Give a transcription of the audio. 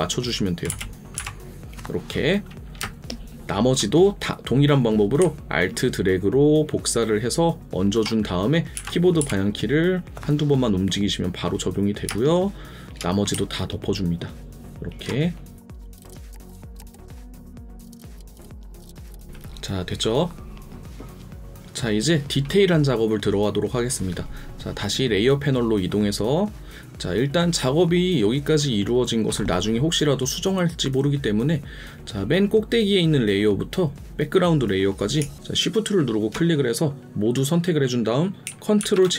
맞춰주시면 돼요. 이렇게 나머지도 다 동일한 방법으로 Alt 드래그로 복사를 해서 얹어준 다음에 키보드 방향키를 한두 번만 움직이시면 바로 적용이 되고요. 나머지도 다 덮어줍니다. 이렇게. 자, 됐죠? 자, 이제 디테일한 작업을 들어가도록 하겠습니다. 자, 다시 레이어 패널로 이동해서, 자, 일단 작업이 여기까지 이루어진 것을 나중에 혹시라도 수정할지 모르기 때문에, 자, 맨 꼭대기에 있는 레이어부터 백그라운드 레이어까지, 자, Shift를 누르고 클릭을 해서 모두 선택을 해준 다음 컨트롤